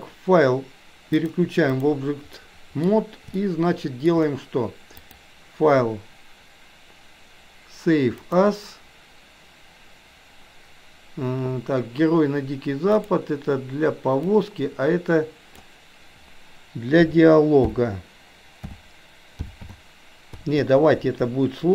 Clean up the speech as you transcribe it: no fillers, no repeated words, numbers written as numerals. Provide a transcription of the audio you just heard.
Файл переключаем в Object Mode и значит делаем что? Файл Save As. Так, Герой на Дикий Запад, это для повозки, а это для диалога. Не, давайте это будет сложно.